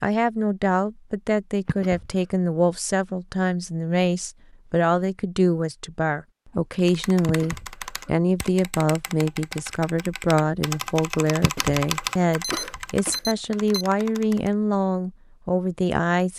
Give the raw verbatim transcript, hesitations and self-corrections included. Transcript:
I have no doubt but that they could have taken the wolf several times in the race, but all they could do was to bark. Occasionally, any of the above may be discovered abroad in the full glare of day. Head, especially wiry and long over the eyes